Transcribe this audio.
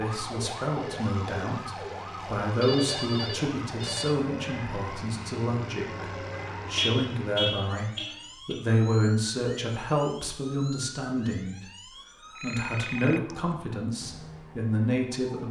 This was felt, no doubt, by those who attributed so much importance to logic, showing thereby that they were in search of helps for the understanding, and had no confidence in the native